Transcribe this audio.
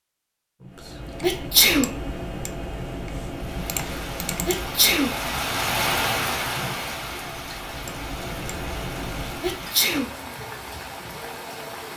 Achoo! Achoo! Achoo!